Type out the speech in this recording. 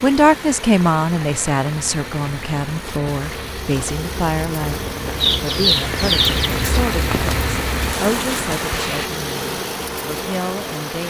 When darkness came on and they sat in a circle on the cabin floor, facing the firelight, there being no furniture to sort of things, Ojo said that Shaggy, Raquel, and Dale